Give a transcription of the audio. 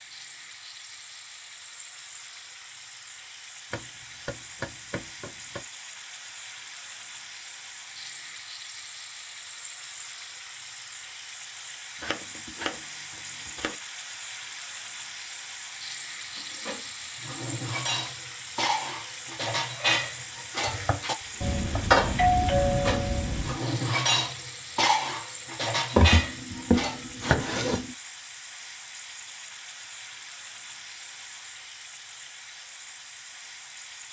(no speech)